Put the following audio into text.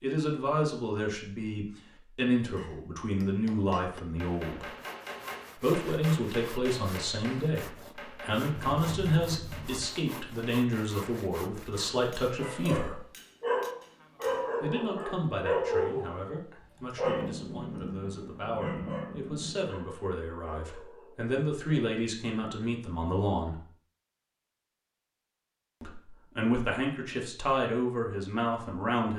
it is advisable there should be an interval between the new life and the old. Both weddings will take place on the same day, and Coniston has escaped the dangers of the war with a slight touch of fever. They did not come by that train, however, much to the disappointment of those at the Bower. It was 7 before they arrived, and then the 3 ladies came out to meet them on the lawn. And with the handkerchiefs tied over his mouth and round